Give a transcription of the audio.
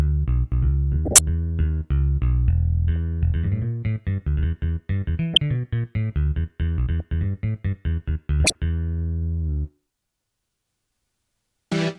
(no speech)